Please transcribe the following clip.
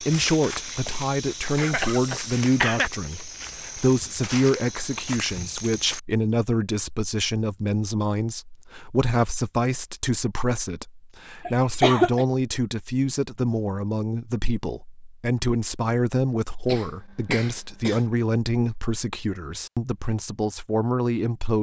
In short, a tide turning towards the new doctrine. Those severe executions which, in another disposition of men's minds, would have sufficed to suppress it, now served only to diffuse it the more among the people, and to inspire them with horror against the unrelenting persecutors. The principles formerly imposed